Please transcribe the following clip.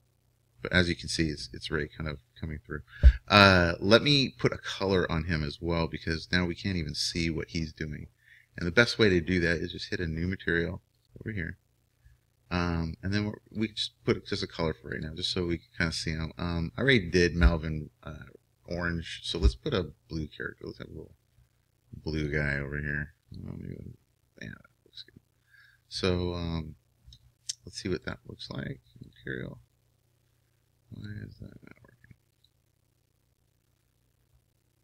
But as you can see, it's already kind of coming through. Let me put a color on him as well, because now we can't even see what he's doing. And the best way to do that is just hit a new material over here. And then we just put just a color for right now, just so we can kind of see him. I already did Melvin orange, so let's put a blue character. Let's have a little blue guy over here. Yeah, that looks good. So let's see what that looks like. Material. Why is that not working?